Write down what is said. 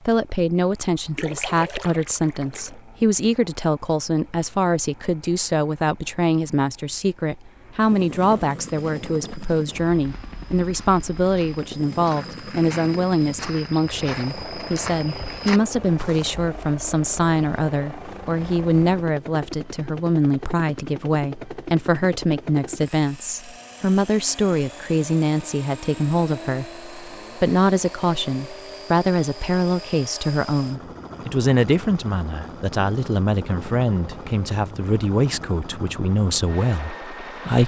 Philip paid no attention to this half-uttered sentence. He was eager to tell Coulson, as far as he could do so without betraying his master's secret, how many drawbacks there were to his proposed journey, and the responsibility which it involved, and his unwillingness to leave Monkshaven. He said, "He must have been pretty sure from some sign or other, or he would never have left it to her womanly pride to give way, and for her to make the next advance." Her mother's story of crazy Nancy had taken hold of her, but not as a caution, rather as a parallel case to her own. It was in a different manner that our little American friend came to have the ruddy waistcoat which we know so well. I